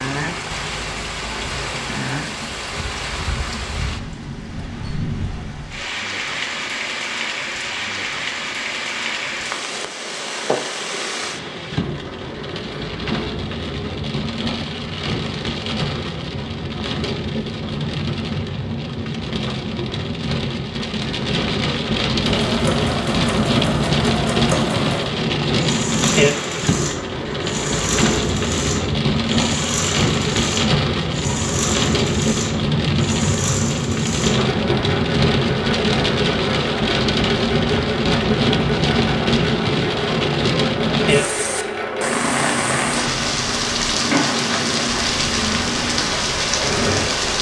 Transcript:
(no speech)